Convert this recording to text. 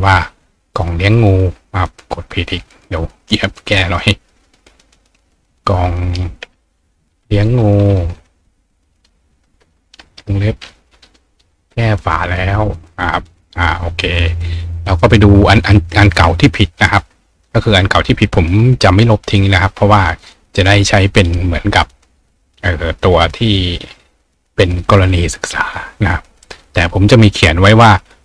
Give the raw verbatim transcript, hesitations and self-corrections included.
ว่ากล่องเลี้ยงงูมากดผิดอีกเดี๋ยวเกียบแก้หน่อยกล่องเลี้ยงงูวงเล็บแก้ฝาแล้วครับอ่าโอเคเราก็ไปดูอันอันอันเก่าที่ผิดนะครับก็คืออันเก่าที่ผิดผมจะไม่ลบทิ้งนะครับเพราะว่าจะได้ใช้เป็นเหมือนกับเอ่อตัวที่เป็นกรณีศึกษานะครับแต่ผมจะมีเขียนไว้ว่า